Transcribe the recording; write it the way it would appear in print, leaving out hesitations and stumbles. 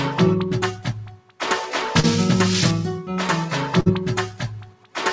(no speech)